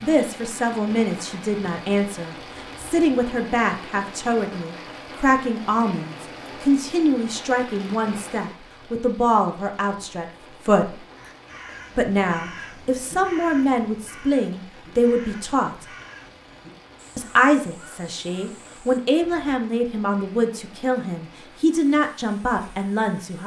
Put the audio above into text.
This for several minutes she did not answer, sitting with her back half toward me, cracking almonds, continually striking one step with the ball of her outstretched foot. But now, if some more men would spling, they would be taught. Isaac, says she, when Abraham laid him on the wood to kill him, he did not jump up and run to